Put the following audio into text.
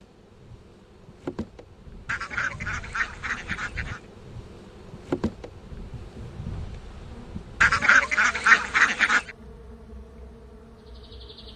(no speech)